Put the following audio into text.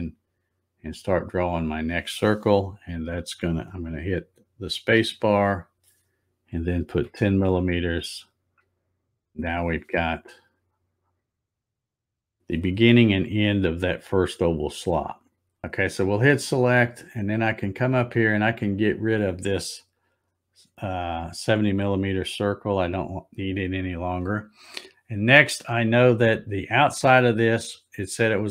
and start drawing my next circle. And that's I'm gonna hit the space bar and then put 10 millimeters. Now we've got the beginning and end of that first oval slot. Okay, so we'll hit select, and then I can come up here and I can get rid of this 70 millimeter circle. I don't need it any longer. And next, I know that the outside of this, it said it was